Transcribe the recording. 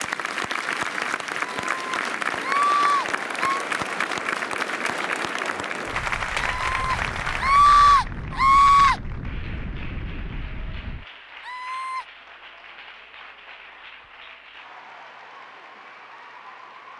(no speech)